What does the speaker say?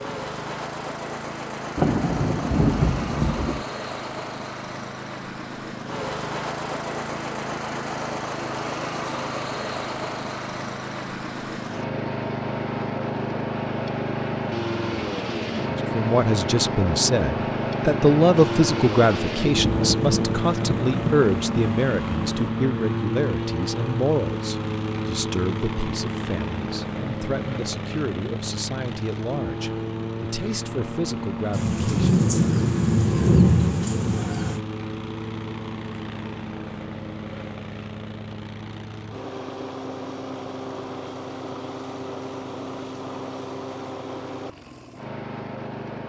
From what has just been said, that the love of physical gratifications must constantly urge the Americans to irregularities in morals, disturb the peace of families, and threaten the security of society at large. The taste for physical gratification.